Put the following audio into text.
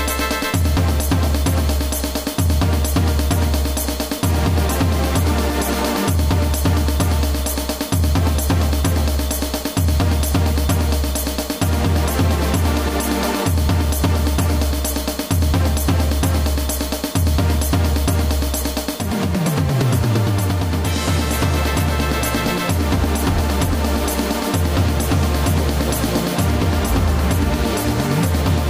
(no speech)